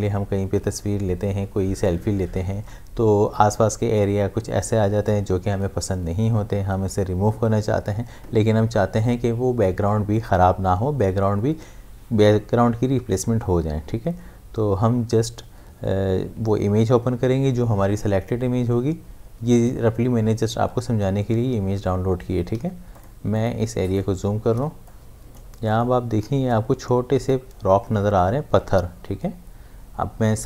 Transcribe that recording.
हम कहीं पे तस्वीर लेते हैं, कोई सेल्फ़ी लेते हैं तो आसपास के एरिया कुछ ऐसे आ जाते हैं जो कि हमें पसंद नहीं होते, हम इसे रिमूव करना चाहते हैं, लेकिन हम चाहते हैं कि वो बैकग्राउंड भी ख़राब ना हो, बैकग्राउंड की रिप्लेसमेंट हो जाए। ठीक है, तो हम जस्ट वो इमेज ओपन करेंगे जो हमारी सेलेक्टेड इमेज होगी। ये रफली मैंने जस्ट आपको समझाने के लिए इमेज डाउनलोड की है। ठीक है, मैं इस एरिया को जूम कर रहा हूँ। यहाँ आप देखेंगे आपको छोटे से रॉक नज़र आ रहे हैं, पत्थर। ठीक है, अब मैं